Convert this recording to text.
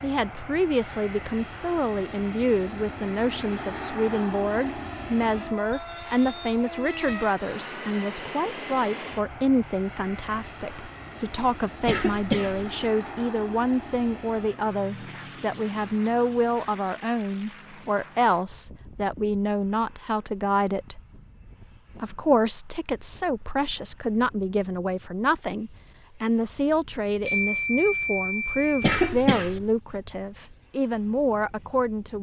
He had previously become thoroughly imbued with the notions of Swedenborg, Mesmer, and the famous Richard brothers, and was quite ripe for anything fantastic. To talk of fate, my dearie, shows either one thing or the other, that we have no will of our own, or else that we know not how to guide it. Of course, tickets so precious could not be given away for nothing, and the seal trade in this new form proved very lucrative, even more according to